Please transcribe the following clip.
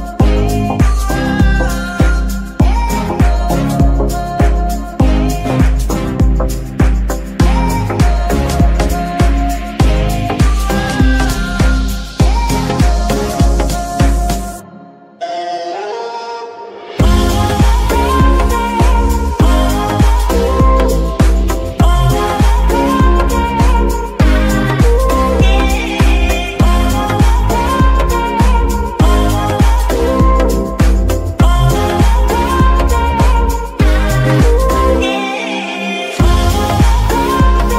(no speech)